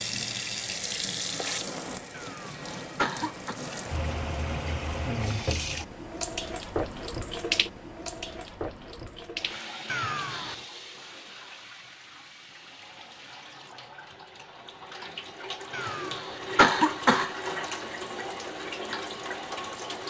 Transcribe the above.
(no speech)